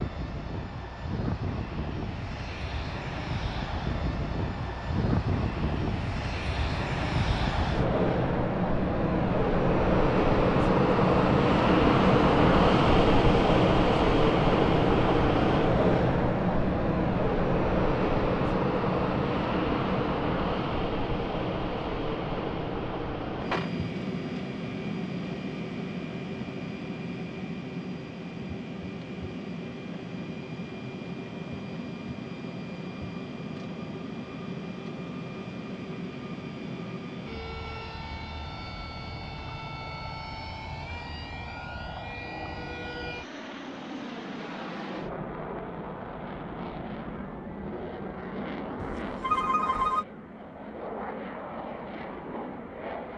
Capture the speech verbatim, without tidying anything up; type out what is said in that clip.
(no speech)